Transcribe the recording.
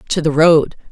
to the road.